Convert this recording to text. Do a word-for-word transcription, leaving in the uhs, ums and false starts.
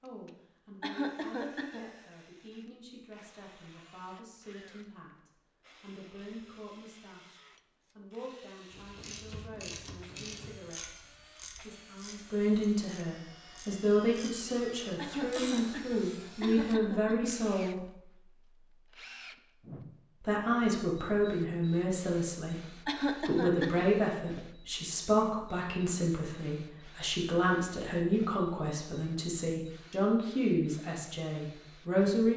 Oh, and will you ever forget her the evening she dressed up in her father's suit and hat, and the bun cut moustache, and walked down Triton Hill Road smoking a cigarette? His eyes burned into her as though they could search her through and through, read her very soul. Their eyes were probing her mercilessly, but with a brave effort she sparkled back in sympathy as she glanced at her new conquest for them to see. John Hughes, S J, Rosary